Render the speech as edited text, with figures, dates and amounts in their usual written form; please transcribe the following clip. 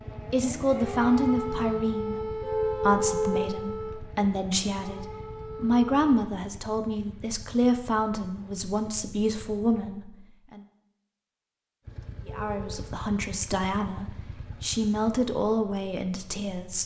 "It is called the Fountain of Pirene," answered the maiden, and then she added, "My grandmother has told me that this clear fountain was once a beautiful woman, and the arrows of the huntress Diana, she melted all away into tears.